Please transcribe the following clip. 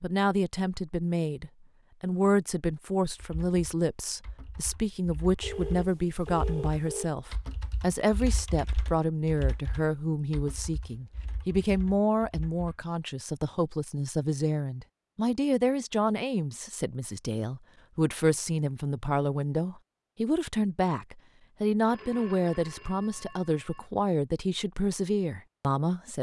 But now the attempt had been made, and words had been forced from Lily's lips, the speaking of which would never be forgotten by herself. As every step brought him nearer to her whom he was seeking, he became more and more conscious of the hopelessness of his errand. "My dear, there is John Ames," said Mrs. Dale, who had first seen him from the parlor window. He would have turned back had he not been aware that his promise to others required that he should persevere. "Mamma," said